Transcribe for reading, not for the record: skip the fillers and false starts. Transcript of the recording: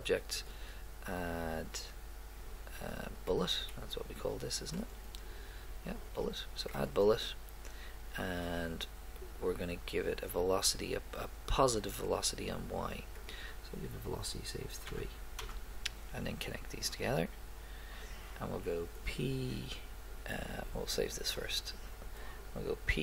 Object add bullet, that's what we call this, isn't it? Yeah, bullet. So add bullet, and we're going to give it a velocity, a positive velocity on y. So we have a velocity say of 3, and then connect these together, and we'll go p. We'll save this first. We'll go p